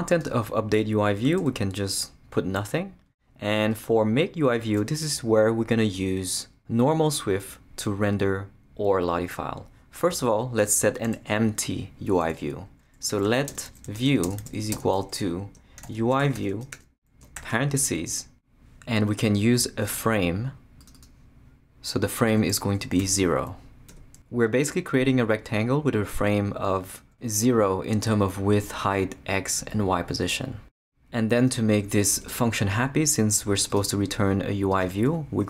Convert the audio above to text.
content of update UI view, we can just put nothing. And for make UI view, this is where we're gonna use normal Swift to render our Lottie file. First of all, let's set an empty UI view. So let view is equal to UI view, parentheses, and we can use a frame. So the frame is going to be 0. We're basically creating a rectangle with a frame of 0 in terms of width, height, X, and Y position. And then to make this function happy, since we're supposed to return a UI view, we're